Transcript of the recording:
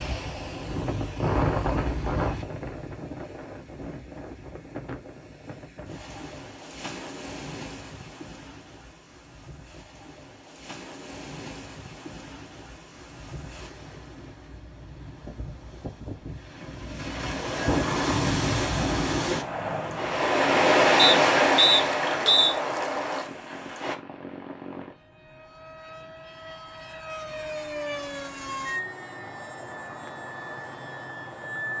(no speech)